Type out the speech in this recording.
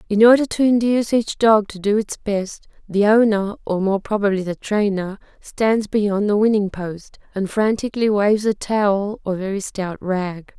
In order to induce each dog to do its best, the owner, or more probably the trainer, stands beyond the winning post and frantically waves a towel or very stout rag.